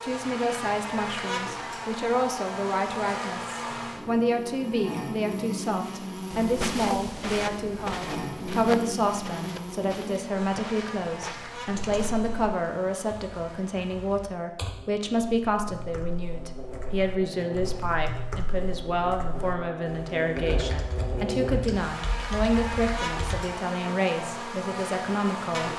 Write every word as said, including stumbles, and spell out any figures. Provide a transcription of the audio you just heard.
Choose middle-sized mushrooms, which are also the right ripeness. When they are too big, they are too soft, and this small, they are too hard. Cover the saucepan so that it is hermetically closed, and place on the cover a receptacle containing water, which must be constantly renewed. He had resumed his pipe and put his well in the form of an interrogation. And who could deny, knowing the thriftiness of the Italian race, that it is economical